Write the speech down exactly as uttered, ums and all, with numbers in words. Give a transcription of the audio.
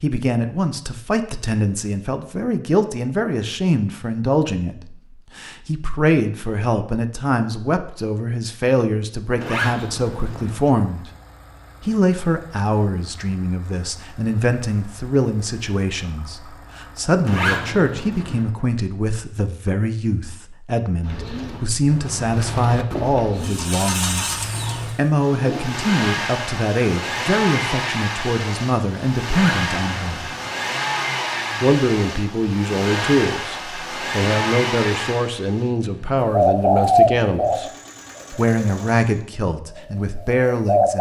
He began at once to fight the tendency and felt very guilty and very ashamed for indulging it. He prayed for help and at times wept over his failures to break the habit so quickly formed. He lay for hours dreaming of this and inventing thrilling situations. Suddenly, at church, he became acquainted with the very youth, Edmund, who seemed to satisfy all his longings. M O had continued up to that age very affectionate toward his mother and dependent on her. Wondering people use only tools. They have no better source and means of power than domestic animals. Wearing a ragged kilt and with bare legs and